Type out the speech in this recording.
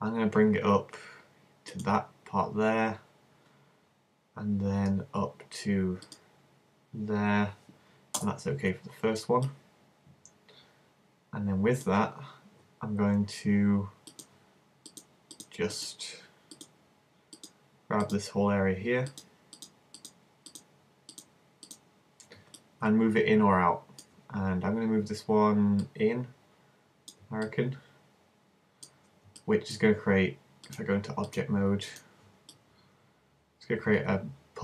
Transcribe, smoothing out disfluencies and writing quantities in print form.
I'm going to bring it up to that part there, and then up to there, and that's okay for the first one. And then with that, I'm going to just grab this whole area here and move it in or out. And I'm going to move this one in, I reckon, which is going to create, if I go into object mode, it's going to create a